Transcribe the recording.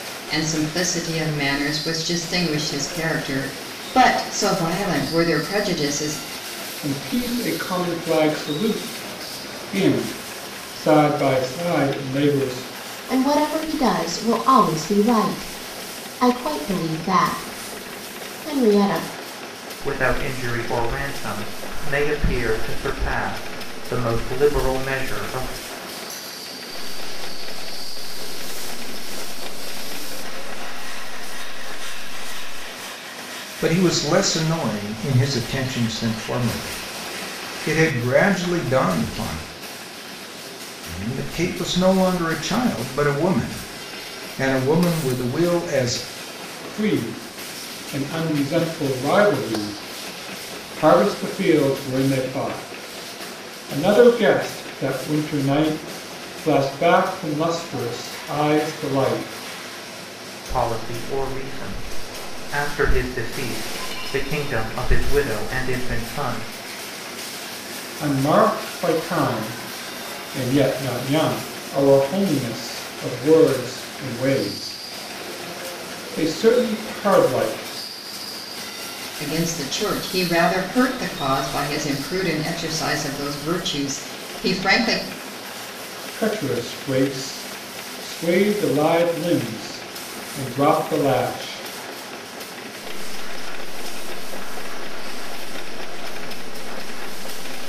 and simplicity of manners which distinguished his character, but so violent were their prejudices. And keep a common flag salute, and side by side labors. And whatever he does will always be right. I quite believe that. Henrietta. Without injury or ransom, may appear to surpass the most liberal measure of But he was less annoying in his attentions than formerly. It had gradually dawned upon him that Kate was no longer a child, but a woman, and a woman with a will as free and unresentful rivalry. Harvest the fields wherein they fought. Another guest that winter night flashed back from lustrous eyes the light. Policy or reason. After his decease, the kingdom of his widow and infant son, unmarked by time, and yet not young, our holiness of words and ways, a certain hard-like. Against the church, he rather hurt the cause by his imprudent exercise of those virtues. He frankly treacherous grace swayed the lithe limbs and dropped the lash.